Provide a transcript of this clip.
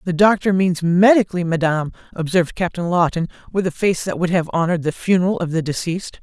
"The doctor means medically, madame," observed Captain Lawton, with a face that would have honored the funeral of the deceased.